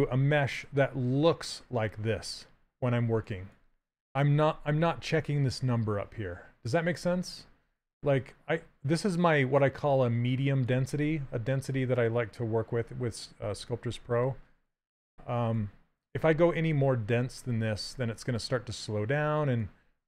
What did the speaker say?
a mesh that looks like this when I'm working. I'm not checking this number up here. Does that make sense? Like this is my, what I call a medium density, a density that I like to work with Sculptris Pro. If I go any more dense than this, then it's going to start to slow down, and